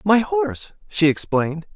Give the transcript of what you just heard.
"My horse," she explained.